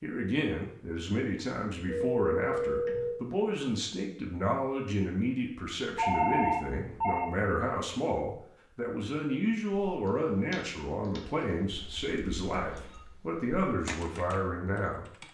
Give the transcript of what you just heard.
Here again, as many times before and after, the boy's instinctive knowledge and immediate perception of anything, no matter how small, that was unusual or unnatural on the plains saved his life. But the others were firing now.